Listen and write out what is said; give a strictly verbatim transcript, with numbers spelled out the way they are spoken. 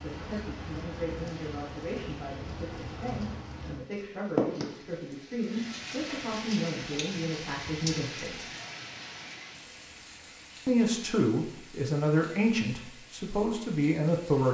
The distance communicates into your observation by the distance thing, and the thick shrubbery is skirted the stream, with the talking noise during the factors in the district. Plinius the Second is another ancient supposed to be an authority